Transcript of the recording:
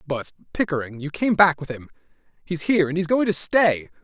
But, Pickering, you came back with him. He's here, and he's going to stay.